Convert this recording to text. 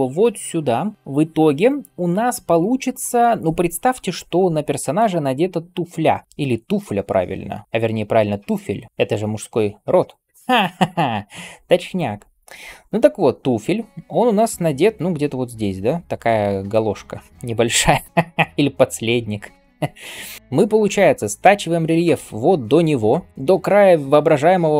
вот сюда. В итоге у нас получится, ну представьте, что на персонаже надета туфля. Или туфля правильно. А вернее правильно туфель. Это же мужской род. Ха-ха-ха. Точняк. Ну так вот, туфель, он у нас надет, ну где-то вот здесь, да? Такая галошка небольшая. Или подследник. Мы, получается, стачиваем рельеф вот до него, до края воображаемого